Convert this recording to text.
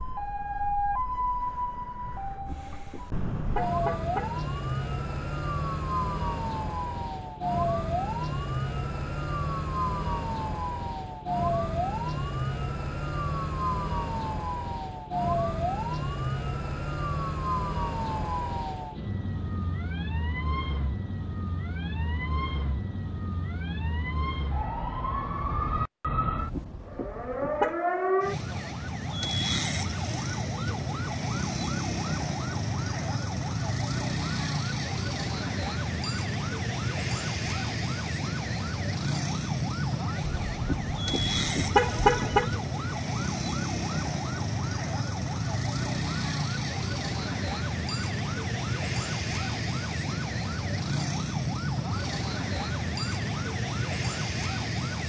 (no speech)